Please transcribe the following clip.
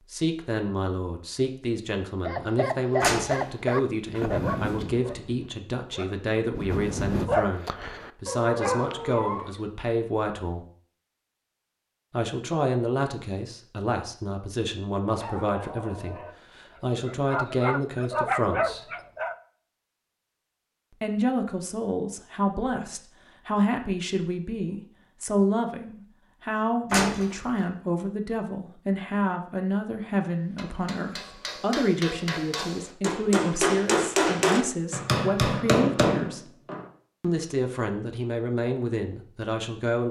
Seek then, my lord, seek these gentlemen, and if they will consent to go with you to England, I will give to each a duchy the day that we reascend the throne, besides as much gold as would pave Whitehall. I shall try in the latter case, alas, in our position one must provide for everything, I shall try to gain the coast of France. Angelical souls, how blessed, how happy should we be, so loving, how might we triumph over the devil and have another heaven upon earth. Other Egyptian deities, including Osiris and Isis, wept creative prayers. This dear friend, that he may remain within, that I shall go and